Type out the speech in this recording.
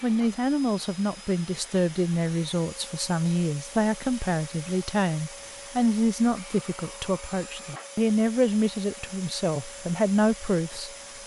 When these animals have not been disturbed in their resorts for some years, they are comparatively tame, and it is not difficult to approach them. He never admitted it to himself, and had no proofs,